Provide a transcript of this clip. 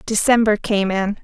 December came in.